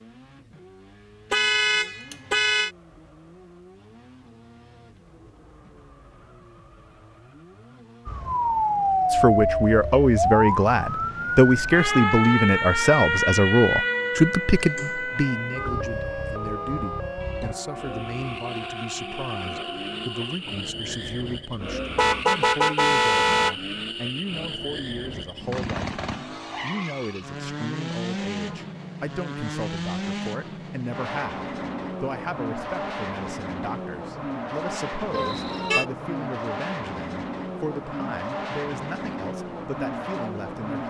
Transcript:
For which we are always very glad, though we scarcely believe in it ourselves as a rule. Should the picket be negligent in their duty and suffer the main body to be surprised, the delinquents are severely punished. I'm 40 years old now, and you know 40 years is a whole lifetime. You know it is extremely old age. I don't consult a doctor for it, and never have, though I have a respect for medicine and doctors. Let us suppose, by the feeling of revenge then, for the time, there is nothing else but that feeling left in their